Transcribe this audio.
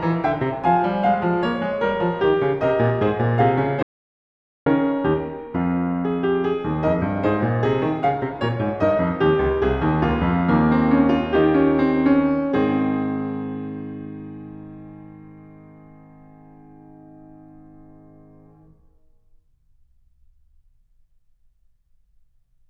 (no speech)